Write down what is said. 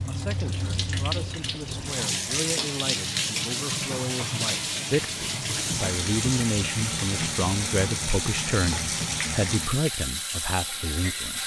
A second turn brought us into a square brilliantly lighted and overflowing with light. Victory, by relieving the nation from the strong dread of popish tyranny, had deprived him of half his influence.